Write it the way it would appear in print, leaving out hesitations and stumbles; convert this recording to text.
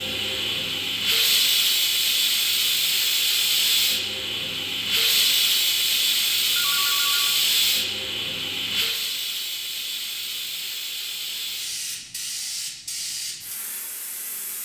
(no speech)